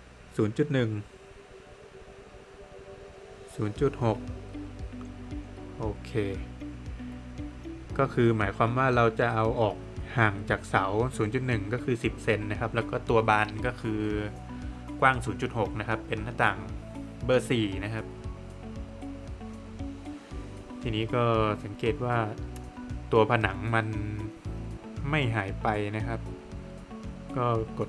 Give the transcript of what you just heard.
0.1 0.6 โอเคก็คือหมายความว่าเราจะเอาออกห่างจากเสา 0.1 ก็คือ10 เซนนะครับแล้วก็ตัวบานก็คือกว้าง 0.6 นะครับเป็นหน้าต่างเบอร์ 4 นะครับทีนี้ก็สังเกตว่าตัวผนังมันไม่หายไปนะครับก็กด